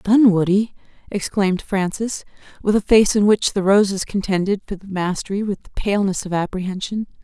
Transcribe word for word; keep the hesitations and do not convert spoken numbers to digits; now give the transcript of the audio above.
"Dunwoodie!" exclaimed Frances, with a face in which the roses contended for the mastery with the paleness of apprehension.